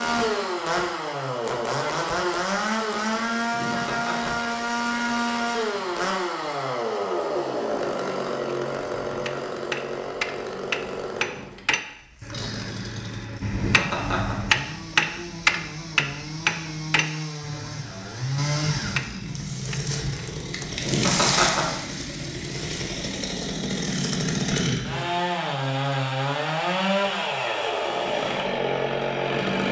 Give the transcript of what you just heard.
(no speech)